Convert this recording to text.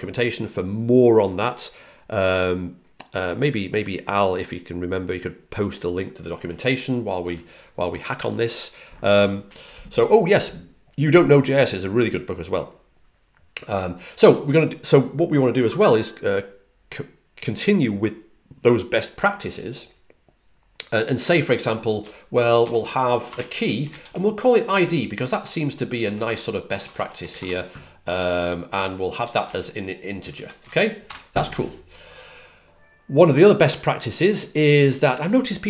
documentation for more on that. Maybe Al, if you can remember, you could post a link to the documentation while we hack on this. Oh yes, You Don't Know JS is a really good book as well. So what we want to do as well is continue with those best practices, and say, for example, well, we'll have a key and we'll call it ID, because that seems to be a nice sort of best practice here, and we'll have that as an integer. Okay, that's cool. One of the other best practices is that I've noticed people